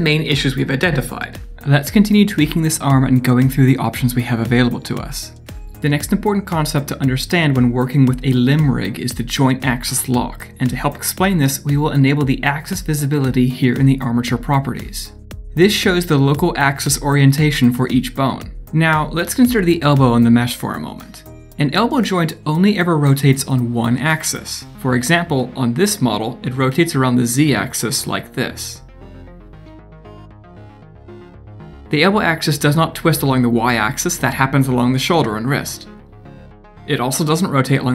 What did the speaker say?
main issues we've identified. Let's continue tweaking this arm and going through the options we have available to us. The next important concept to understand when working with a limb rig is the joint axis lock, and to help explain this, we will enable the axis visibility here in the armature properties. This shows the local axis orientation for each bone. Now, let's consider the elbow on the mesh for a moment. An elbow joint only ever rotates on one axis. For example, on this model, it rotates around the z-axis like this. The elbow axis does not twist along the y-axis, that happens along the shoulder and wrist. It also doesn't rotate along